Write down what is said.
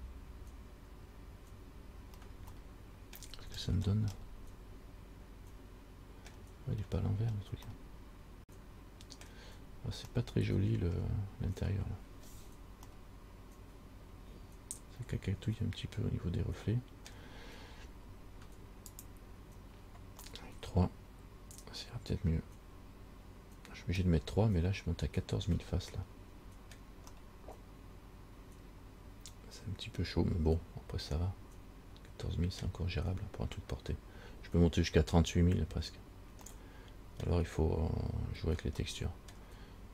Qu'est-ce que ça me donne? Il n'est pas à l'envers le truc. C'est pas très joli l'intérieur là. Ça cacatouille un petit peu au niveau des reflets. 3, ça ira peut-être mieux. Je suis obligé de mettre 3, mais là je monte à 14 000 faces là. C'est un petit peu chaud, mais bon, après ça va. 14 000 c'est encore gérable pour un truc porté. Je peux monter jusqu'à 38 000 presque. Alors il faut jouer avec les textures.